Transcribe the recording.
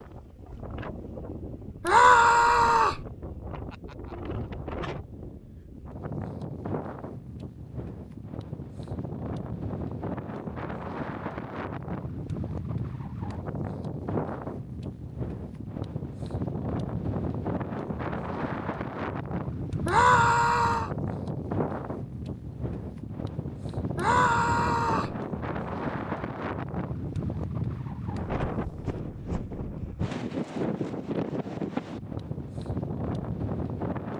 (no speech)